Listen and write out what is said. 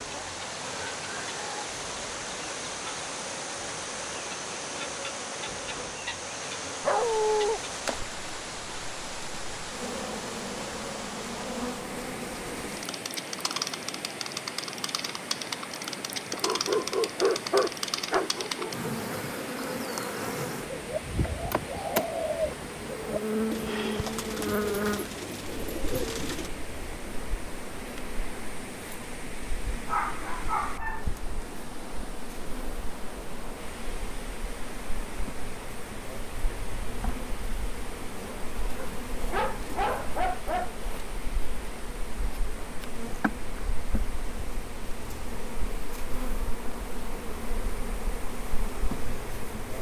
(no speech)